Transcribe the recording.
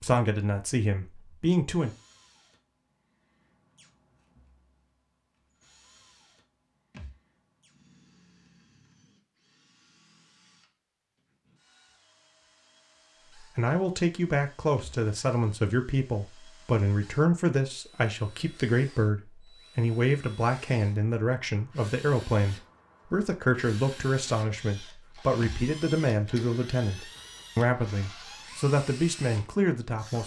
Sangha did not see him, being too And I will take you back close to the settlements of your people, but in return for this I shall keep the great bird. And he waved a black hand in the direction of the aeroplane. Bertha Kircher looked her astonishment, but repeated the demand to the lieutenant rapidly, so that the beastman cleared the topmost